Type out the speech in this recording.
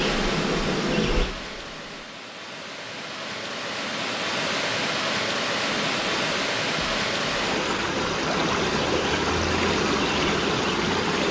(no speech)